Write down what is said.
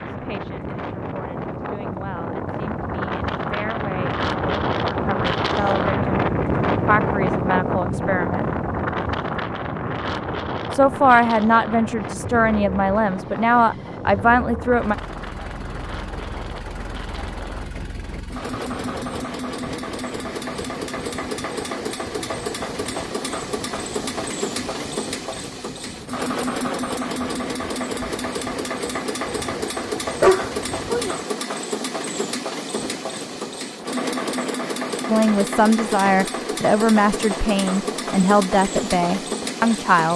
This patient is reported as doing well and seemed to be in a fair way of recovery to celebrate Thackeray's medical experiment. So far I had not ventured to stir any of my limbs, but now I violently threw up my... with some desire that overmastered pain and held death at bay. Young child.